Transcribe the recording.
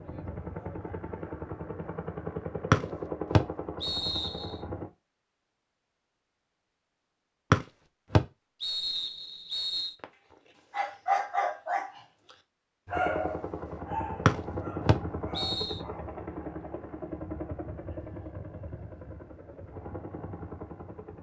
(no speech)